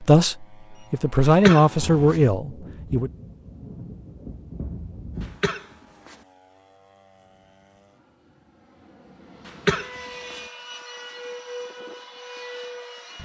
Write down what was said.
Thus, if the presiding officer were ill, you would